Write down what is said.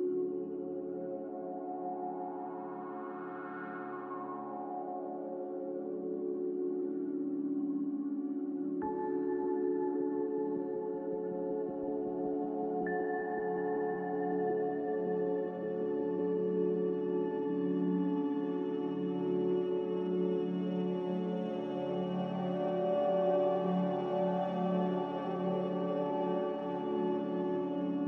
(no speech)